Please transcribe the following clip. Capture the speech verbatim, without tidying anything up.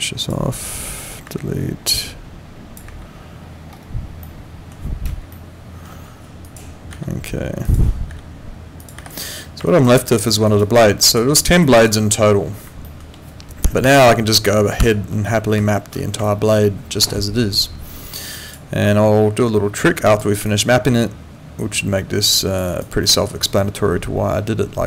Push this off. Delete. Okay. So what I'm left with is one of the blades. So it was ten blades in total. But now I can just go ahead and happily map the entire blade just as it is. And I'll do a little trick after we finish mapping it, which should make this uh, pretty self-explanatory to why I did it like